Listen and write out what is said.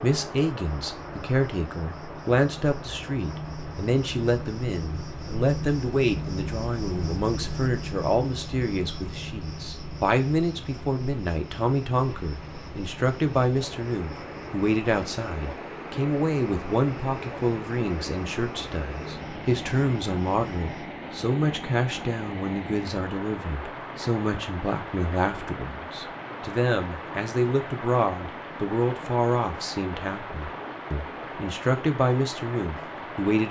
Miss Agins, the caretaker, glanced up the street, and then she let them in, and left them to wait in the drawing room amongst furniture all mysterious with sheets. 5 minutes before midnight, Tommy Tonker, instructed by Mr. Newt, who waited outside, came away with 1 pocketful of rings and shirt studs. His terms are moderate, so much cash down when the goods are delivered, so much in blackmail afterwards. To them, as they looked abroad, the world far off seemed happy. Instructed by Mr. Newt, who waited